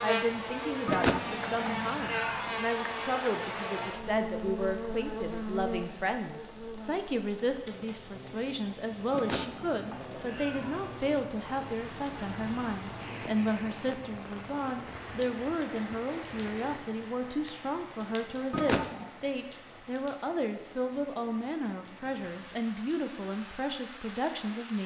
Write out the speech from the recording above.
I'd been thinking about you for some time, and I was troubled because it was said that we were acquainted as loving friends. Psyche resisted these persuasions as well as she could, but they did not fail to have their effect on her mind, and when her sisters were gone, their words and her own curiosity were too strong for her to resist, and state there were others filled with all manner of treasures, and beautiful and precious productions of nature.